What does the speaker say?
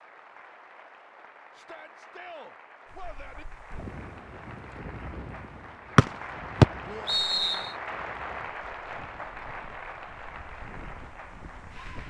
Stand still! Well then...